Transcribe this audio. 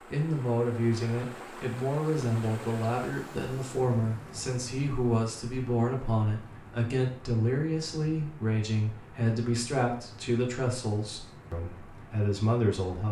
In the mode of using it, it more resembled the latter than the former, since he who was to be borne upon it, again deliriously raging, had to be strapped to the trestles at his mother's old house.